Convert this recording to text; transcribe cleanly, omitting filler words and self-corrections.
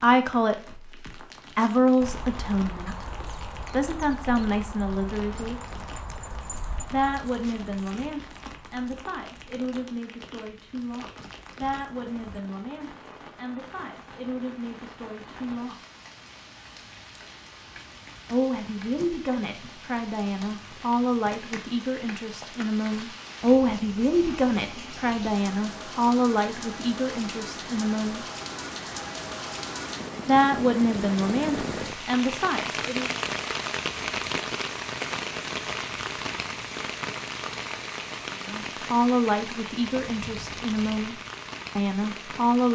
I call it Averil's Atonement. Doesn't that sound nice and alliterative? That wouldn't have been romantic. And besides, it would have made the story too long. That wouldn't have been romantic. And besides, it would have made the story too long. Oh, have you really begun it? Cried Diana, all alight with eager interest in a moment. Oh, have you really begun it? Cried Diana, all alight with eager interest in a moment. That wouldn't have been romantic. And besides, it would... all alight with eager interest in a moment. Diana, all alight.